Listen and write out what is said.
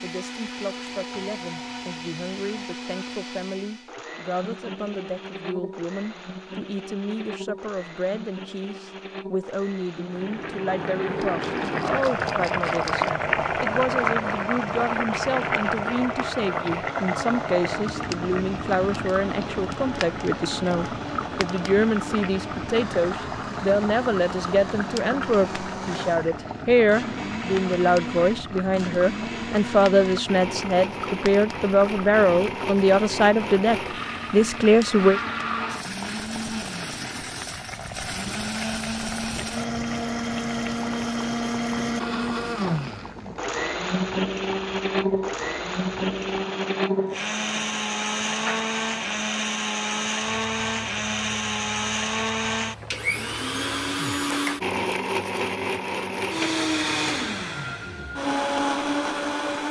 The distant clock struck 11 as the hungry but thankful family gathered upon the deck of the old woman to eat a meager supper of bread and cheese, with only the moon to light very crosses. "Oh," cried my little Snap, "it was as if the good God himself intervened to save you." In some cases, the blooming flowers were in actual contact with the snow. "If the Germans see these potatoes, they'll never let us get them to Antwerp," he shouted. "Here," boomed a loud voice behind her, and Father de Smet's head appeared above a barrel on the other side of the deck. "This clears the way."